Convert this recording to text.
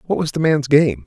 What was the man's game?